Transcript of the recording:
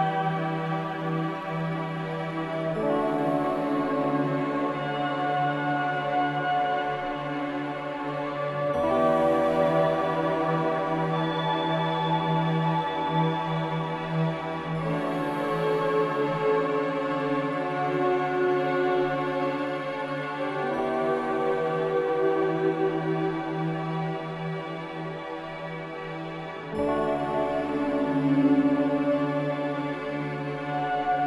(no speech)